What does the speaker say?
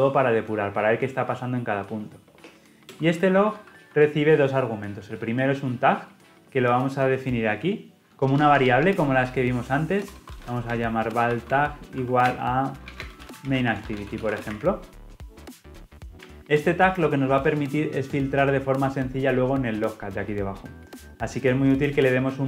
todo para depurar, para ver qué está pasando en cada punto. Y este log recibe dos argumentos. El primero es un tag, que lo vamos a definir aquí, como una variable, como las que vimos antes. Vamos a llamar val tag igual a main activity, por ejemplo. Este tag lo que nos va a permitir es filtrar de forma sencilla luego en el logcat de aquí debajo. Así que es muy útil que le demos un